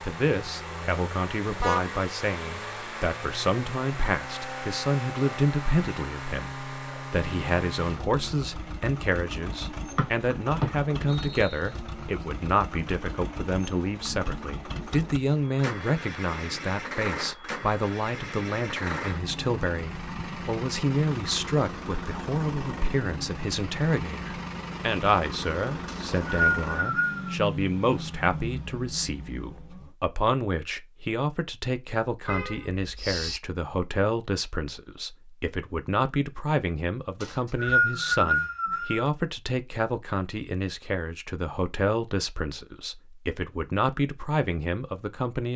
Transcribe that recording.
To this Cavalcanti replied by saying that for some time past his son had lived independently of him, that he had his own horses and carriages, and that not having come together, it would not be difficult for them to leave separately. Did the young man recognize that face by the light of the lantern in his tilbury, or was he merely struck with the horrible appearance of his interrogator? "And I, sir," said Danglars, "shall be most happy to receive you." Upon which he offered to take Cavalcanti in his carriage to the Hôtel des Princes, if it would not be depriving him of the company of his son. He offered to take Cavalcanti in his carriage to the Hôtel des Princes, if it would not be depriving him of the company